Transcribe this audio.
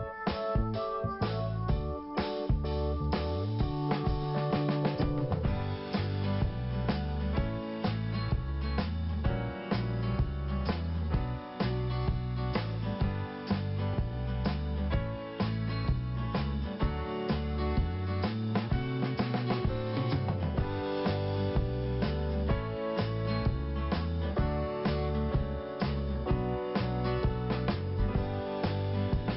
(no speech)